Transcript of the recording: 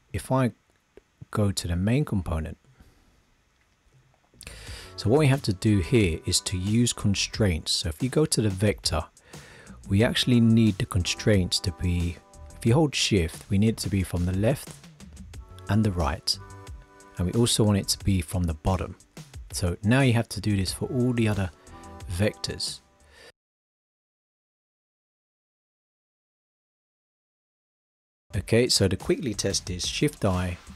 if I go to the main component, so what we have to do here is to use constraints. So if you go to the vector, we actually need the constraints to be, if you hold shift, we need it to be from the left and the right, and we also want it to be from the bottom. So now you have to do this for all the other vectors. Okay, so the quickly test is Shift I,